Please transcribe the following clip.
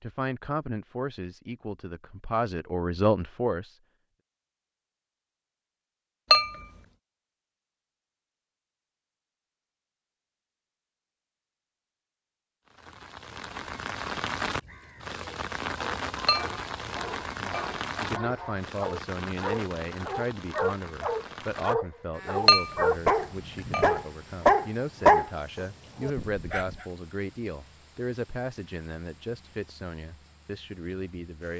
To find competent forces equal to the composite or resultant force, he could not find fault with Sonia in any way and tried to be fond of her, but often felt ill will toward her, which she could not overcome. "You know," said Natásha, "you have read the Gospels a great deal. There is a passage in them that just fits Sonia. This should really be the very